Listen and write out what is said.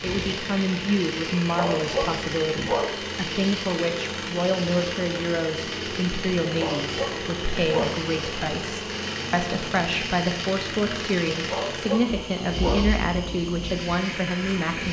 it would become imbued with marvelous possibility, a thing for which Royal Military Bureaus, Imperial Navies would pay a great price. Pressed afresh by the forceful experience, significant of the inner attitude which had won for Henry Maxim